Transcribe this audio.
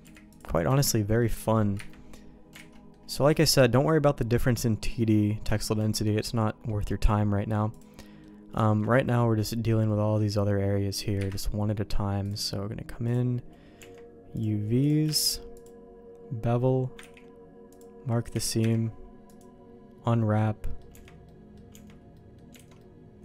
quite honestly very fun. So like I said, don't worry about the difference in TD, textile density. It's not worth your time right now. Right now we're just dealing with all these other areas here, just one at a time. So we're going to come in, UVs, bevel, mark the seam, unwrap,